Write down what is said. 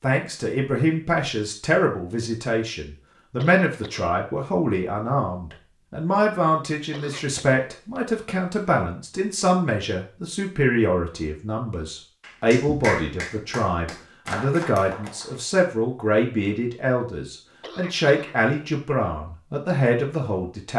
Thanks to Ibrahim Pasha's terrible visitation, the men of the tribe were wholly unarmed, and my advantage in this respect might have counterbalanced in some measure the superiority of numbers. Able-bodied of the tribe, under the guidance of several grey-bearded elders, and Sheikh Ali Jubran at the head of the whole detachment,